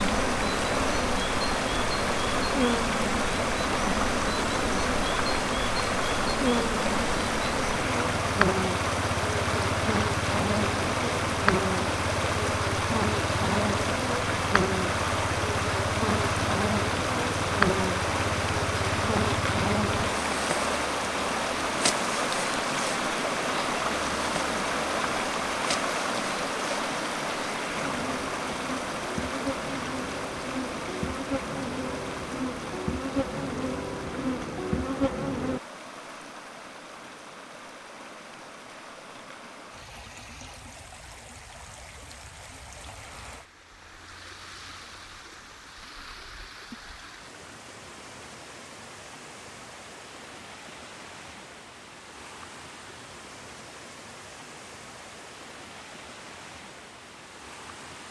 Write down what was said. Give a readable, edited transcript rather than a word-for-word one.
(no speech)